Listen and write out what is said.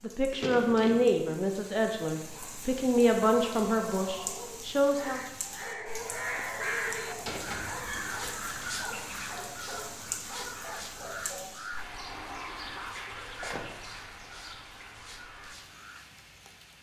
The picture of my neighbor, Mrs. Edgeler, picking me a bunch from her bush shows how...